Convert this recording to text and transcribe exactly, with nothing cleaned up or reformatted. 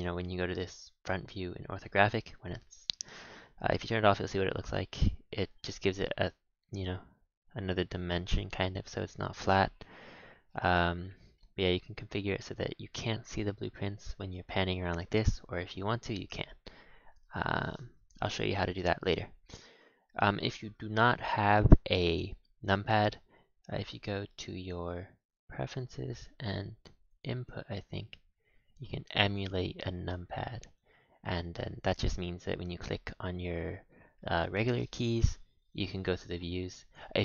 you know, when you go to this front view in orthographic, when it's uh, if you turn it off, you'll see what it looks like. It just gives it a, you know, another dimension kind of, so it's not flat. Um, but yeah, you can configure it so that you can't see the blueprints when you're panning around like this, or if you want to, you can. Um, I'll show you how to do that later. Um, if you do not have a numpad, uh, if you go to your preferences and input, I think you can emulate a numpad, and then that just means that when you click on your uh, regular keys, you can go to the views. If